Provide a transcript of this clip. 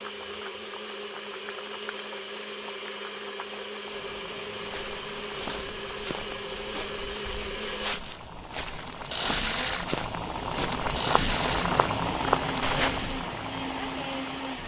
(no speech)